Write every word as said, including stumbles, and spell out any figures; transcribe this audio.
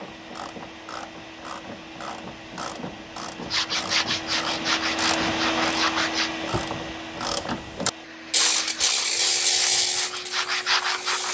(no speech)